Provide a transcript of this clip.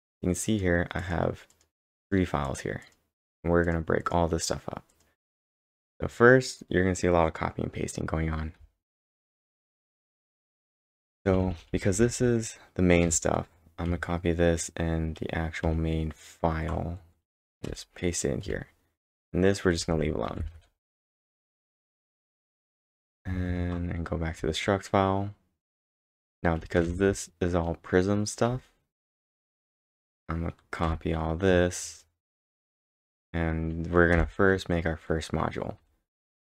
You can see here I have 3 files here. And we're going to break all this stuff up. So first, you're going to see a lot of copy and pasting going on. So because this is the main stuff, I'm going to copy this in the actual main file. Just paste it in here. And this we're just going to leave alone. And go back to the struct file. Now because this is all Prism stuff, I'm going to copy all this. And we're going to first make our first module.